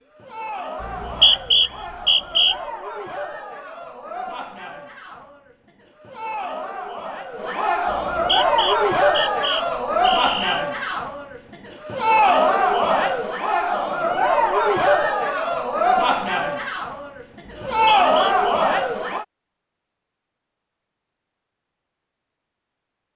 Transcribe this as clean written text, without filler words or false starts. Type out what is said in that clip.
(no speech)